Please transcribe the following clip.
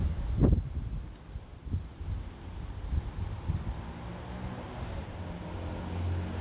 (no speech)